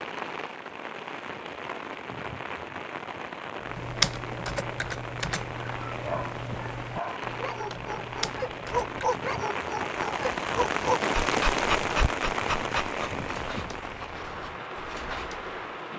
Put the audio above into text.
(no speech)